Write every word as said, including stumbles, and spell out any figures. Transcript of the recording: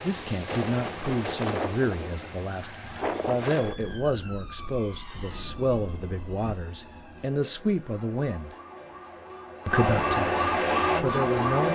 This camp did not prove so dreary as the last, although it was more exposed to the swell of the big waters and the sweep of the wind. He could not tell, for there were no